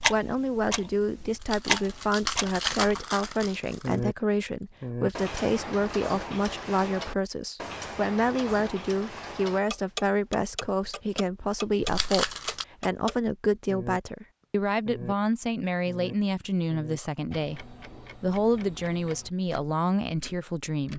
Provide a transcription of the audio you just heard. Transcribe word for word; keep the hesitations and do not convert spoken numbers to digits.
when only well-to-do, this type would be found to have carried out furnishing and decoration with a taste worthy of much larger purses. When madly well-to-do, he wears the very best clothes he can possibly afford, and often a good deal better. We arrived at Vaughan Saint Mary late in the afternoon of the second day. The whole of the journey was to me a long and tearful dream.